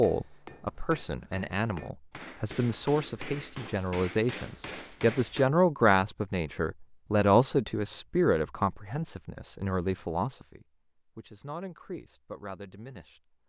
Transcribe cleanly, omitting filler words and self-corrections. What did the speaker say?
whole, a person, an animal, has been the source of hasty generalizations. Yet this general grasp of nature led also to a spirit of comprehensiveness in early philosophy, which has not increased but rather diminished.